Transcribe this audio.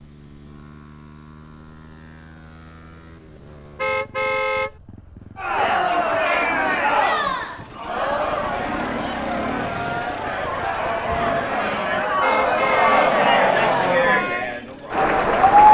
(no speech)